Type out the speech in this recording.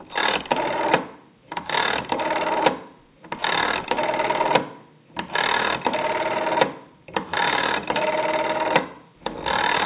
(no speech)